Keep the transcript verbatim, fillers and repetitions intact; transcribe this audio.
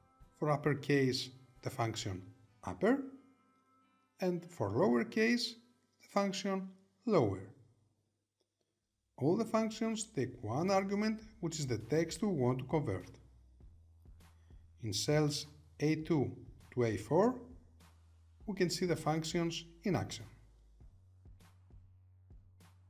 For uppercase, the function upper, and for lowercase, the function lower. All the functions take one argument, which is the text we want to convert. In cells A two to A four, we can see the functions in action.